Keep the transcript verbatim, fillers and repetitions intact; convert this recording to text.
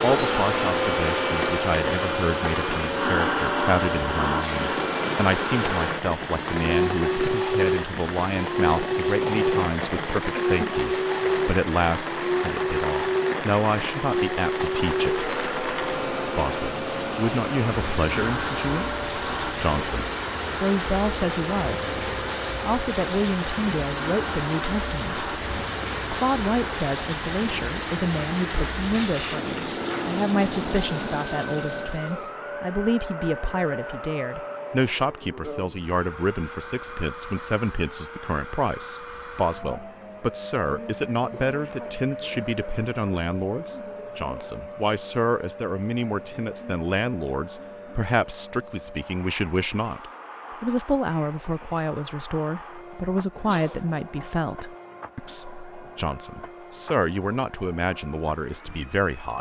All the harsh observations which I had ever heard made upon his character crowded into my mind, and I seemed to myself like the man who had put his head into the lion's mouth a great many times with perfect safety, but at last had it bit off. No, I should not be apt to teach it. BOSWELL. Would not you have a pleasure in teaching it? JOHNSON. Rose Bell says he was. Also that William Tyndale wrote the New Testament. Claude White says a glacier is a man who puts in window frames. I have my suspicions about that oldest twin. I believe he'd be a pirate if he dared. No shopkeeper sells a yard of ribbon for sixpence when sevenpence is the current price. BOSWELL. But, sir, is it not better that tenants should be dependent on landlords? JOHNSON. Why, sir, as there are many more tenants than landlords, perhaps, strictly speaking, we should wish not. It was a full hour before quiet was restored, but it was a quiet that might be felt. JOHNSON. Sir, you are not to imagine the water is to be very high.